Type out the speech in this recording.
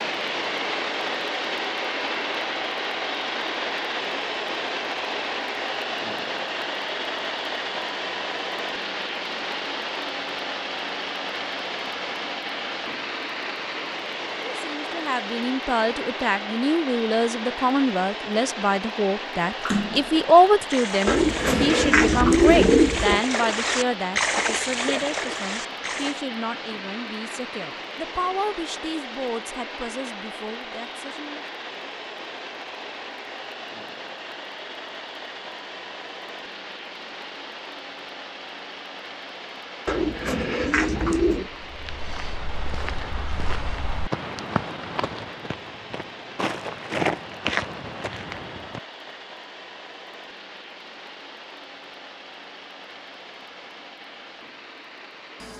Have been impelled to attack the new rulers of the Commonwealth, less by the hope that if we overthrew them, he should become great, than by the fear that if he submitted to him, he should not even be secure. The power which these boards had possessed before the accession of